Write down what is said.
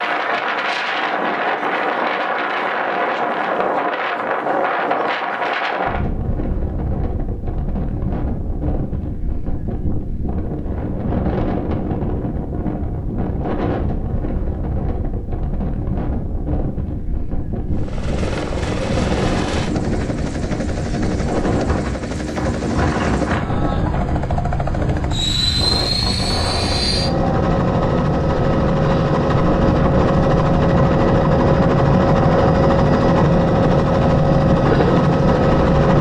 (no speech)